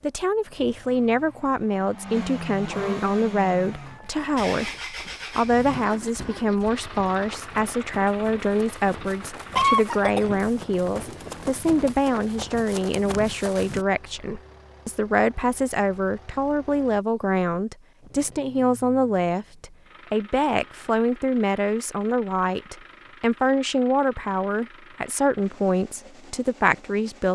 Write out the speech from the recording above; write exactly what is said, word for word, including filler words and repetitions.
The town of Keighley never quite melts into country on the road to Haworth, although the houses become more sparse as the traveler journeys upwards to the grey round hills that seem to bound his journey in a westerly direction. As the road passes over tolerably level ground, distant hills on the left, a beck flowing through meadows on the right, and furnishing water power at certain points to the factories built